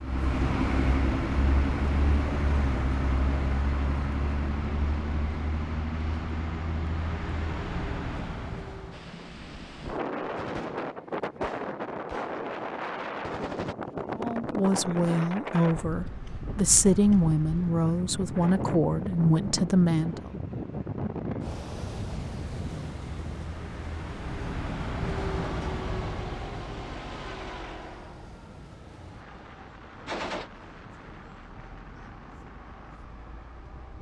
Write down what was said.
Was well over. The sitting women rose with one accord and went to the mantel.